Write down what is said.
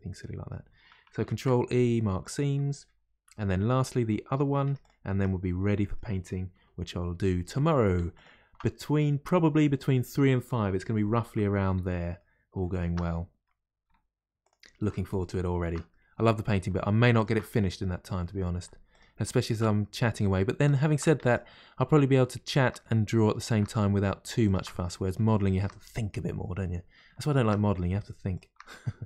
being silly like that. So Control E, mark seams, and then lastly the other one, and then we'll be ready for painting, which I'll do tomorrow. Probably between 3 and 5. It's going to be roughly around there, all going well. Looking forward to it already. I love the painting, but I may not get it finished in that time, to be honest. Especially as I'm chatting away. But then, having said that, I'll probably be able to chat and draw at the same time without too much fuss. Whereas modelling, you have to think a bit more, don't you? That's why I don't like modelling. You have to think.